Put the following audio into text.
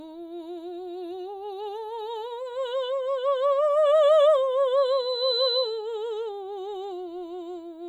(no speech)